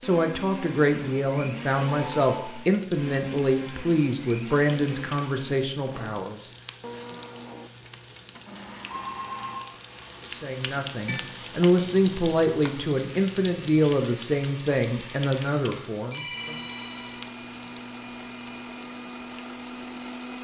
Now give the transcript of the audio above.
So I talked a great deal and found myself infinitely pleased with Brandon's conversational powers. Saying nothing and listening politely to an infinite deal of the same thing in another form.